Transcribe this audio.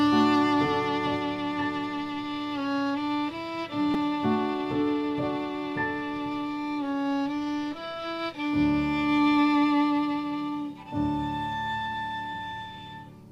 (no speech)